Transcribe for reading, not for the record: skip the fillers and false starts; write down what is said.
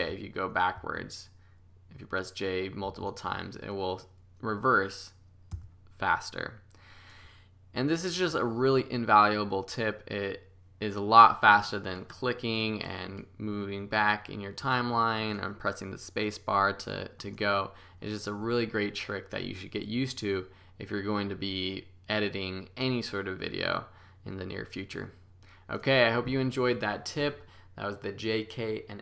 If you go backwards, if you press J multiple times, it will reverse faster. And this is just a really invaluable tip. It is a lot faster than clicking and moving back in your timeline and pressing the space bar to go. It's just a really great trick that you should get used to if you're going to be editing any sort of video in the near future. Okay, I hope you enjoyed that tip. That was the JK and